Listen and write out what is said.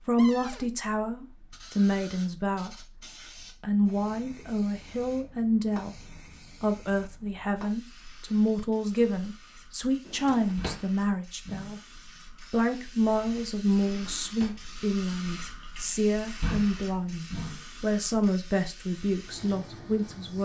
From lofty tower to maiden's bower, and wide o'er hill and dell, Of earthly heaven to mortals given, Sweet chimes the marriage bell. Blank miles of moor sweep inland, sere and blind, Where summer's best rebukes not winter's woe.